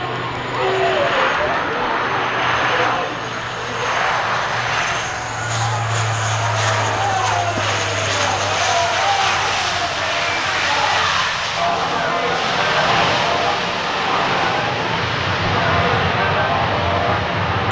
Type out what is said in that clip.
(no speech)